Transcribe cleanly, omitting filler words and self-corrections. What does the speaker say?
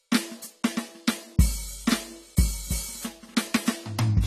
(no speech)